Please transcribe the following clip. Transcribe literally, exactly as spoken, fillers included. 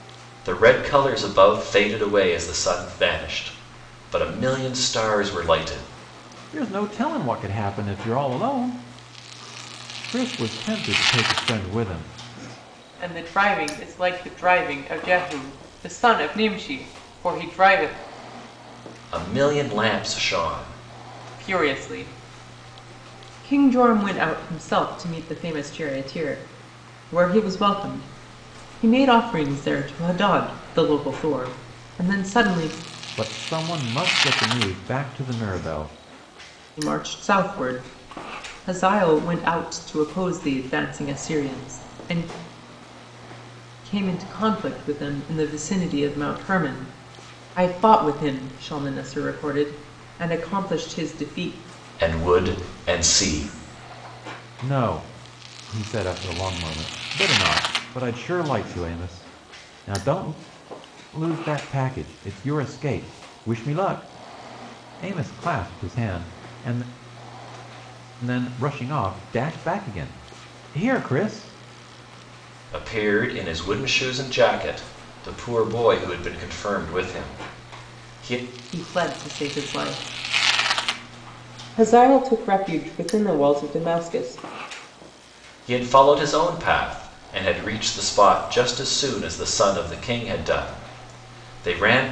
The red colors above faded away as the sun vanished, but a million stars were lighted. There's no telling what could happen if you're all alone. Chris was tempted to take his friend with him. And the driving is like the driving of Jehu, the son of Nimshi, for he driveth. A million lamps shone furiously. King Joram went out himself to meet the famous charioteer, where he was welcomed. He made offerings there to Hadad, the local Thor, and then suddenly... But someone must get the news back to the Mirabelle. He marched southward. Hazael went out to oppose the advancing Assyrians, and came into conflict with them in the vicinity of Mount Hermon. I fought with him, Shalmaneser reported, and accomplished his defeat. And would and see. No, he said after a long moment. Better not, but I'd sure like to, Amos. Now don't lose that package. It's your escape. Wish me luck. Amos clasped his hand, and, and then, rushing off, dashed back again. Here, Chris. Appeared in his wooden shoes and jacket, the poor boy who had been confirmed with him. He, he fled to save his life. Hazael took refuge within the walls of Damascus. He had followed his own path, and had reached the spot just as soon as the son of the king had done. They ran